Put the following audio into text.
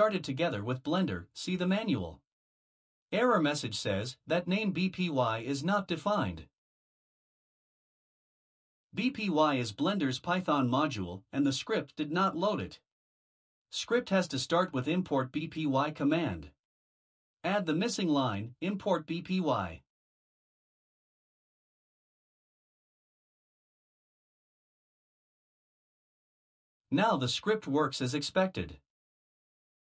started together with Blender, see the manual. Error message says that name BPY is not defined. BPY is Blender's Python module and the script did not load it. Script has to start with import BPY command. Add the missing line, import BPY. Now the script works as expected.